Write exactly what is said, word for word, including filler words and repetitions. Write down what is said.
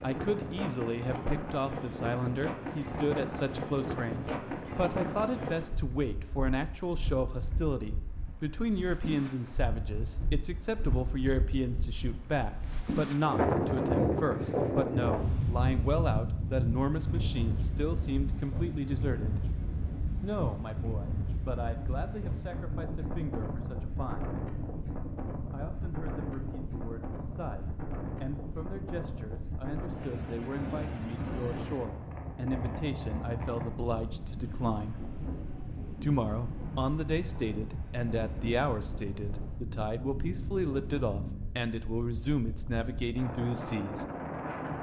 I could easily have picked off this islander, he stood at such close range, but I thought it best to wait for an actual show of hostility. Between Europeans and savages, it's acceptable for Europeans to shoot back, but not to attack first. But no, lying well out, that enormous machine still seemed completely deserted. No, my boy, but I'd gladly have sacrificed a finger for such a find. I often heard them repeat the word "sight," and from their gestures I understood they were inviting me to go ashore, an invitation I felt obliged to decline. Tomorrow, on the day stated, and at the hour stated, the tide will peacefully lift it off, and it will resume its navigating through the seas.